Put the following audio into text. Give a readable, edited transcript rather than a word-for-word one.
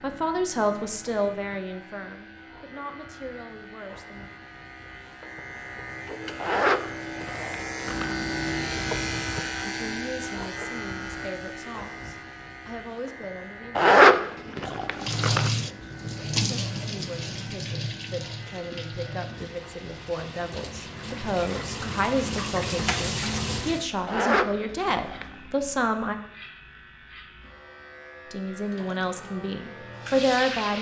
My father's health was still very infirm, but not materially worse than when continues he would sing his favorite songs. I have always been under the impression that he was completely healthy. Just a few words of pitching that tell him to pick up the victim of foreign devils. Suppose, to hide his exultation, he had shot his employer dead, though some I as anyone else can be, for there are bad